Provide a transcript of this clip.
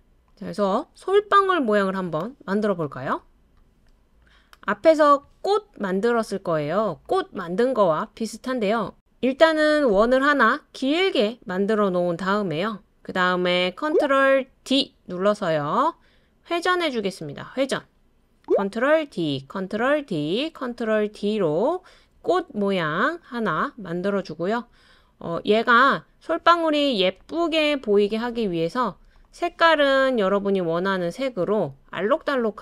자, 그래서 솔방울 모양을 한번 만들어 볼까요? 앞에서 꽃 만들었을 거예요. 꽃 만든 거와 비슷한데요. 일단은 원을 하나 길게 만들어 놓은 다음에요. 그 다음에 컨트롤 D 눌러서요. 회전해 주겠습니다. 회전. 컨트롤 D, 컨트롤 D, 컨트롤 D로 꽃 모양 하나 만들어 주고요. 얘가 솔방울이 예쁘게 보이게 하기 위해서 색깔은 여러분이 원하는 색으로 알록달록